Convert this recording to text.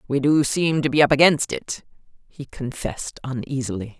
We do seem to be up against it, he confessed uneasily.